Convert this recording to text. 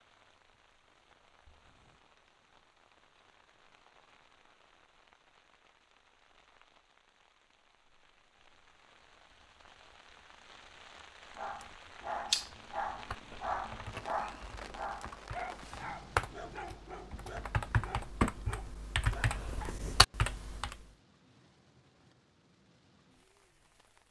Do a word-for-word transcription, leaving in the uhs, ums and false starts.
(no speech)